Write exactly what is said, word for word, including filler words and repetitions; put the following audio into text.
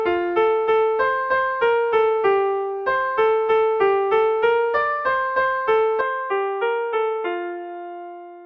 (no speech)